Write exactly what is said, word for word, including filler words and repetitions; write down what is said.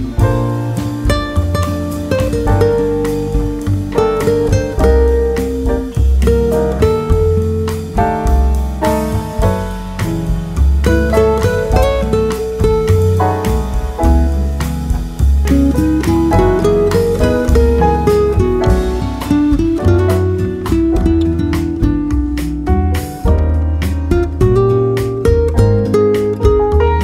(no speech)